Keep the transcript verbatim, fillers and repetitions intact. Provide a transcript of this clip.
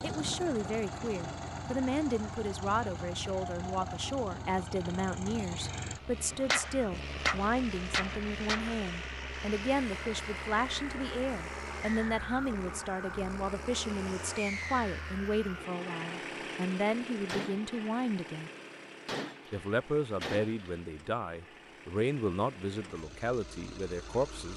It was surely very queer, for the man didn't put his rod over his shoulder and walk ashore, as did the mountaineers, but stood still, winding something with one hand, and again the fish would flash into the air, and then that humming would start again while the fisherman would stand quiet and waiting for a while, and then he would begin to wind again. If lepers are buried when they die, rain will not visit the locality where their corpses